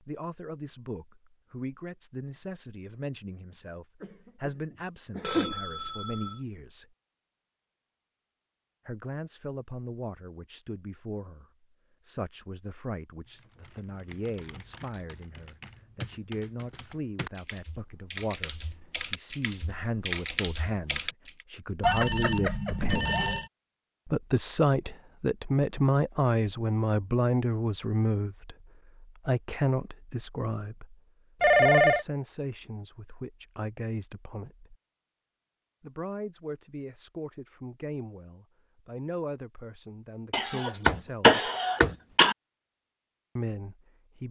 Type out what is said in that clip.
The author of this book, who regrets the necessity of mentioning himself, has been absent from Paris for many years. Her glance fell upon the water which stood before her. Such was the fright which the Thénardier inspired in her, that she dared not flee without that bucket of water. She seized the handle with both hands. She could hardly lift the pail. But the sight that met my eyes when my blinder was removed, I cannot describe, nor the sensations with which I gazed upon it. The brides were to be escorted from Gamewell by no other person than the king himself. Men, he